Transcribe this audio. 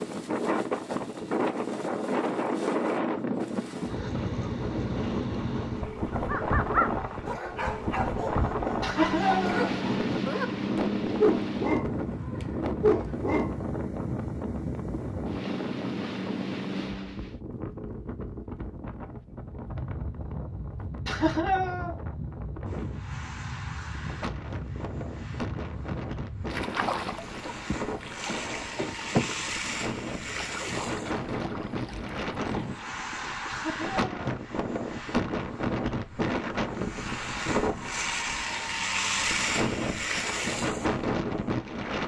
(no speech)